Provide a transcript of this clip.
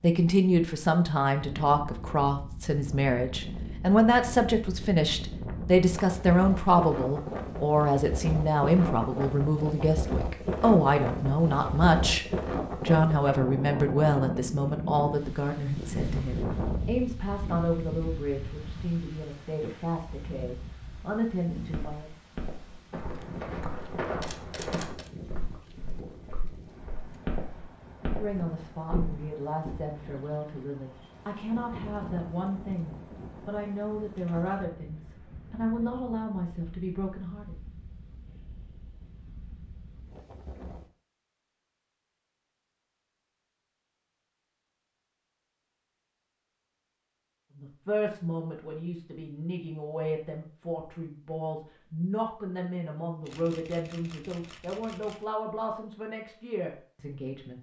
They continued for some time to talk of Crofts and his marriage, and when that subject was finished, they discussed their own probable, or, as it seemed now, improbable removal to Guestwick. "Oh, I don't know; not much." John, however, remembered well at this moment all that the gardener had said to him. Eames passed on over the little bridge, which seemed to be in a state of fast decay, unattended to by on the spot where he had last said farewell to Lily. "I cannot have that one thing, but I know that there are other things, and I will not allow myself to be broken-hearted." From the first moment when he used to be nigging away at them fortry balls, knocking them in among the rhododendrons as though there weren't no flower blossoms for next year. His engagement